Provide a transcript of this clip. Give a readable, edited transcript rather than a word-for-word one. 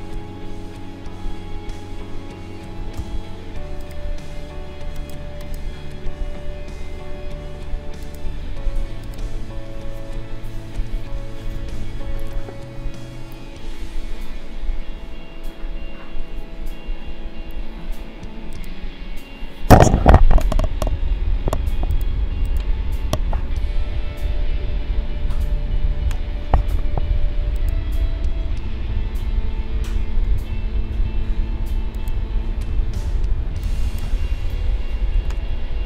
(no speech)